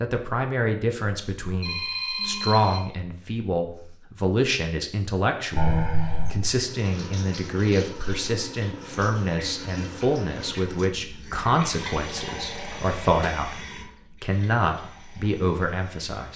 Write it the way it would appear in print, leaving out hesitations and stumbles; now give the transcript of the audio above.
that the primary difference between strong and feeble volition is intellectual, consisting in the degree of persistent firmness and fullness with which consequences are thought out, cannot be overemphasized.